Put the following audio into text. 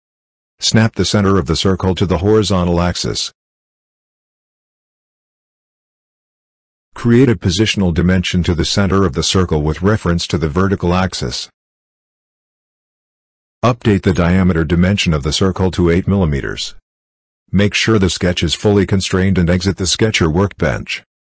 Snap the center of the circle to the horizontal axis. Create a positional dimension to the center of the circle with reference to the vertical axis. Update the diameter dimension of the circle to 8 mm. Make sure the sketch is fully constrained and exit the Sketcher workbench.